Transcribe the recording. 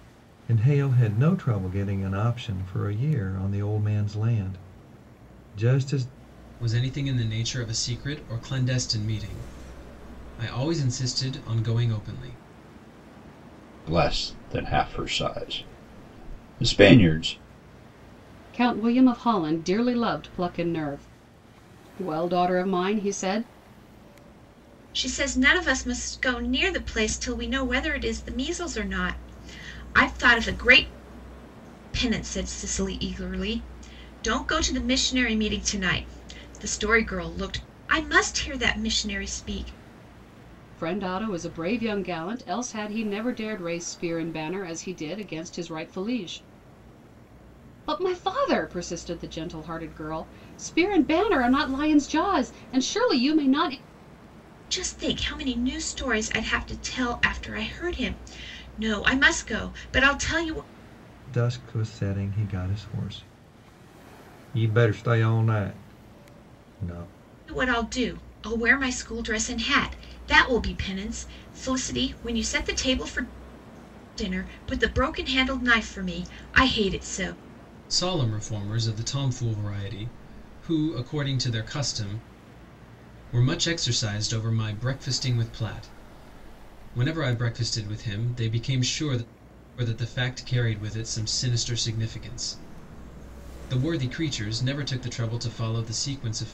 and Hale had no trouble getting an option for a year on the old man's land. Just as was anything in the nature of a secret or clandestine meeting. I always insisted on going openly. Less than half her size. The Spaniards. Count William of Holland dearly loved pluck and nerve. Well, daughter of mine, he said. She says none of us must go near the place till we know whether it is the measles or not. I've thought of a great penance, said Cicely eagerly. Don't go to the missionary meeting tonight. The Story Girl looked. I must hear that missionary speak. Friend Otto is a brave young gallant, else had he never dared raise spear and banner as he did against his rightful liege. But my father, persisted the gentle-hearted girl, spear and banner are not lion's jaws, and surely you may not... Just think how many new stories I'd have to tell after I heard him. No, I must go, but I'll tell you... Dusk was setting. He got his horse. You'd better stay all night. No. What I'll do. I'll wear my school dress and hat. That will be penance. Felicity, when you set the table for dinner, put the broken-handled knife for me. I hate it so. Solemn reformers of the tomfool variety, who, according to their custom, were much exercised over my breakfasting with Platt. Whenever I breakfasted with him, they became sure that the fact carried with it some sinister significance. The worthy creatures never took the trouble to follow the sequence of